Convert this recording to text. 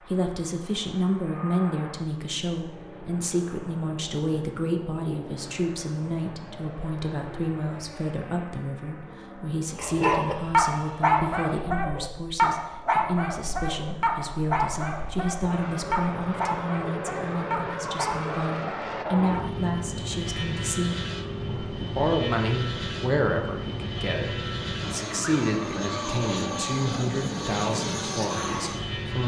He left a sufficient number of men there to make a show, and secretly marched away the great body of his troops in the night to a point about 3 miles further up the river, where he succeeded in crossing with them before the Emperor's forces had any suspicion of his real design. She has thought of this point often in the nights of the month that has just gone by, and now at last she has come to see him. He borrowed money wherever he could get it, and succeeded in obtaining 200,000 florins